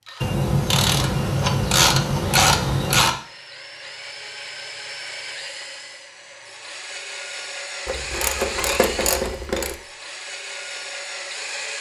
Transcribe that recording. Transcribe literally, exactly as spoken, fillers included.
(no speech)